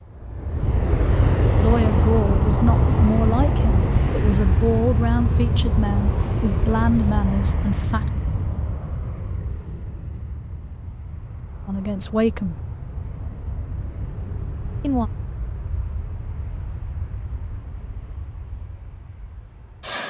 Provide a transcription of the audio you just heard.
Lawyer Gore was not more like him, but was a bald, round-featured man with bland manners and fat on against Wakem. Meanwhile,